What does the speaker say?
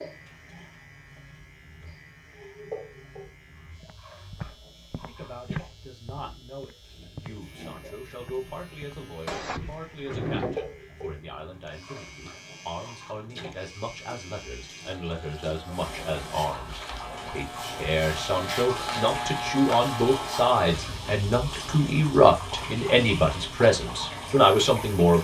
Think about it. Does not know it. You, Sancho, shall go partly as a lawyer, partly as a captain. For in the island I am bringing you, arms are needed as much as letters, and letters as much as arms. Take care, Sancho, not to chew on both sides, and not to erupt in anybody's presence. When I was something more of